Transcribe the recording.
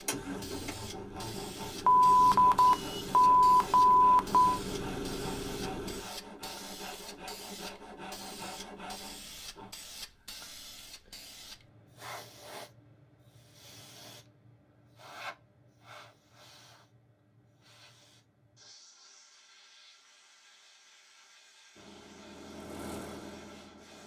(no speech)